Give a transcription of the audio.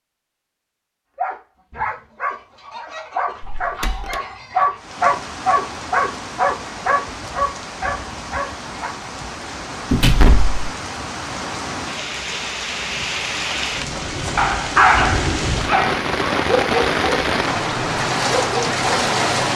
(no speech)